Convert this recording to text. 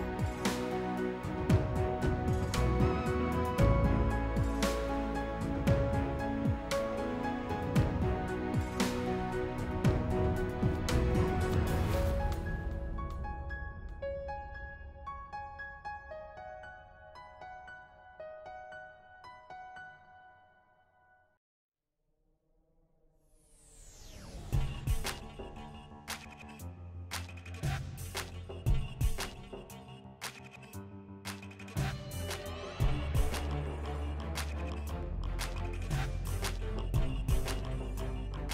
(no speech)